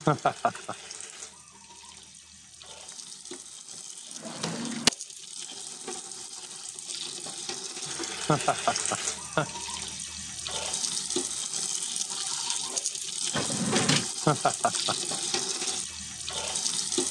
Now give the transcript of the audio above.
(no speech)